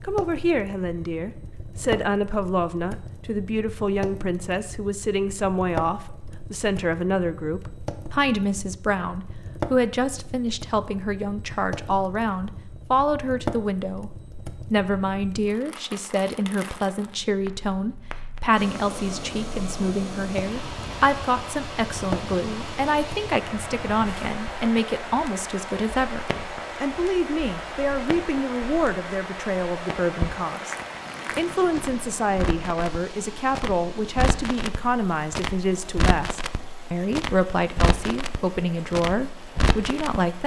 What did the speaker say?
"Come over here, Helene dear," said Anna Pavlovna to the beautiful young princess who was sitting some way off, the center of another group. Kind Mrs. Brown, who had just finished helping her young charge all round, followed her to the window. "Never mind, dear," she said in her pleasant, cheery tone, patting Elsie's cheek and smoothing her hair. "I've got some excellent glue, and I think I can stick it on again and make it almost as good as ever." And believe me, they are reaping the reward of their betrayal of the Bourbon cause. Influence in society, however, is a capital which has to be economized if it is to last. "Mary," replied Elsie, opening a drawer, "would you not like that?"